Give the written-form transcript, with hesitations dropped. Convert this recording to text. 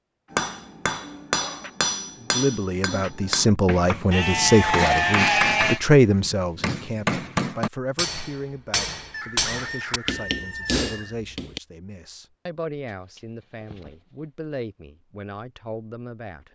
glibly about the simple life when it is safely out of reach, betray themselves in camping by forever peering about for the artificial excitements of civilization which they miss. Nobody else in the family would believe me when I told them about it.